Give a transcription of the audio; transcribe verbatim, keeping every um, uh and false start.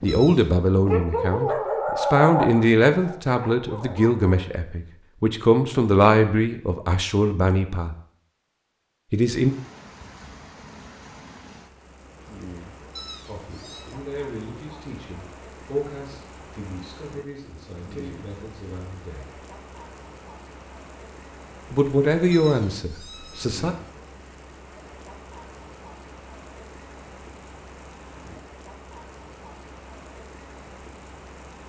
The older Babylonian account is found in the eleventh tablet of the Gilgamesh epic, which comes from the library of Ashur-bani-pal. It is in office in their religious teaching forecasts the discoveries and scientific methods around the day. But whatever your answer, society